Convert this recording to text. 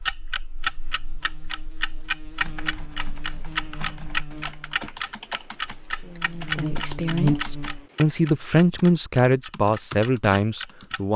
They experienced. I can see the Frenchman's carriage pass several times.